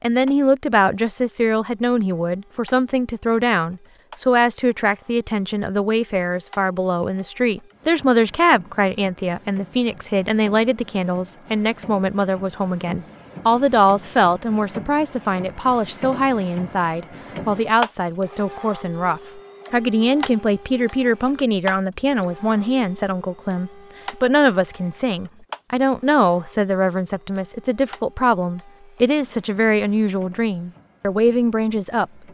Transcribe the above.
and then he looked about just as Cyril had known he would, for something to throw down, so as to attract the attention of the wayfarers far below in the street. "There's Mother's cab!" cried Anthea, and the Phoenix hid, and they lighted the candles, and next moment Mother was home again. All the dolls felt and were surprised to find it polished so highly inside, while the outside was so coarse and rough. "Raggedy Ann can play Peter Peter Pumpkin Eater on the piano with one hand," said Uncle Clem, "but none of us can sing." "I don't know," said the Reverend Septimus. "It's a difficult problem. It is such a very unusual dream." They're waving branches up,